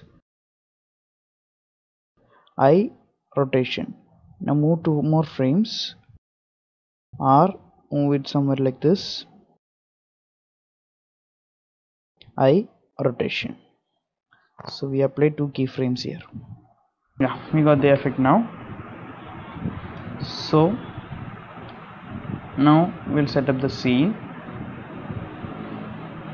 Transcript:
I rotation. Now move 2 more frames. R, move it somewhere like this. I rotation. So we apply 2 keyframes here. Yeah, we got the effect now. So now we'll set up the scene.